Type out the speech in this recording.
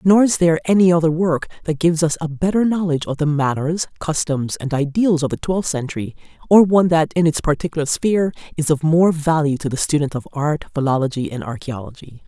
Nor is there any other work that gives us a better knowledge of the manners, customs, and ideals of the 12th century, or one that, in its particular sphere, is of more value to the student of art, philology, and archaeology.